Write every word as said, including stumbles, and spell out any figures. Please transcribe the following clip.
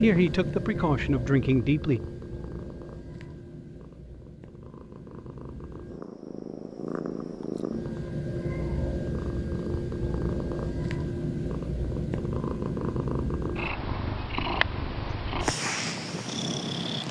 Here he took the precaution of drinking deeply.